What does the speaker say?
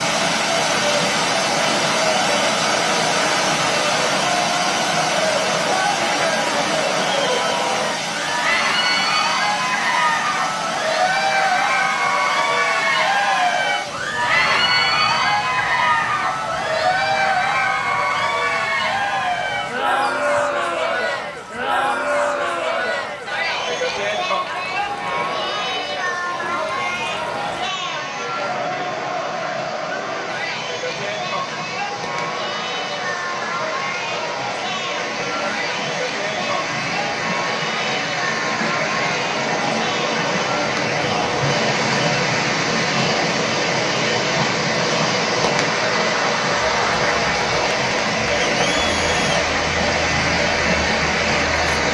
(no speech)